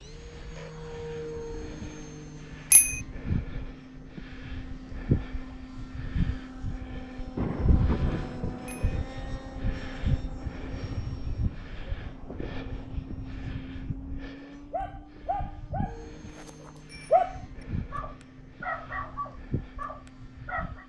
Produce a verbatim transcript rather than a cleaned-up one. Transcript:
(no speech)